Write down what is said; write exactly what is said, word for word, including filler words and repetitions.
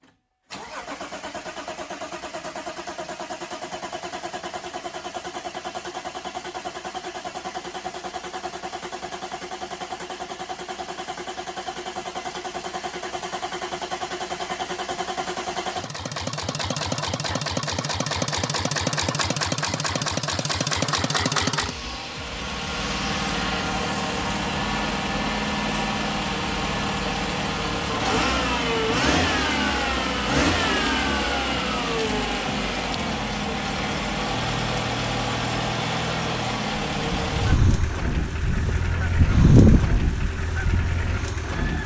(no speech)